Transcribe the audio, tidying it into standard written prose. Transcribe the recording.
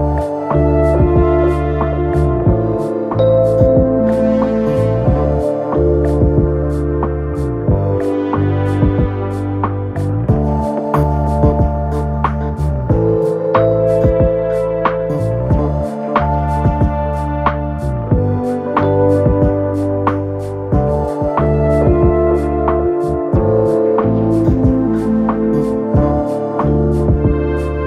(no speech)